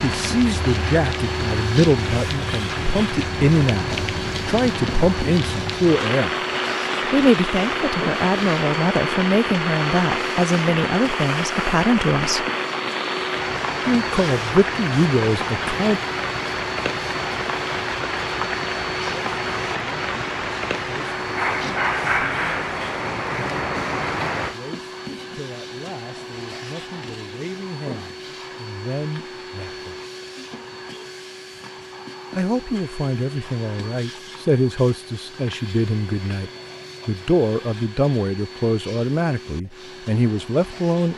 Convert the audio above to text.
He seized the jacket by the middle button and pumped it in and out, trying to pump in some cool air. We may be thankful to her admirable mother for making her in that, as in many other things, a pattern to us. We call Victor Hugo's account till at last there was nothing but a waving hand, and then nothing. I hope you will find everything all right, said his hostess as she bid him good night. The door of the dumbwaiter closed automatically, and he was left alone